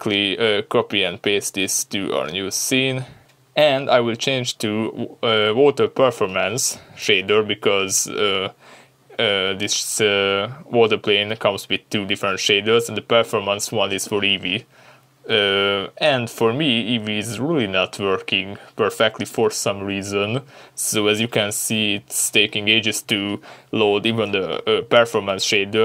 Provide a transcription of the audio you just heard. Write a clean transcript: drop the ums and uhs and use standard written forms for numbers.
quickly copy and paste this to our new scene. And I will change to water performance shader, because this water plane comes with 2 different shaders, and the performance one is for Eevee. And for me, Eevee is really not working perfectly for some reason. So as you can see, it's taking ages to load even the performance shader.